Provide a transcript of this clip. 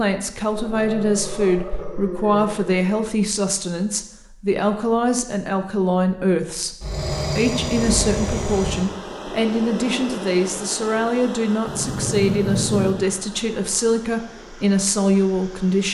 Plants cultivated as food require for their healthy sustenance the alkalis and alkaline earths, each in a certain proportion, and in addition to these, the Soralia do not succeed in a soil destitute of silica in a soluble condition.